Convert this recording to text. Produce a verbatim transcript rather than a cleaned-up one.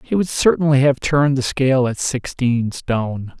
he would certainly have turned the scale at sixteen stone.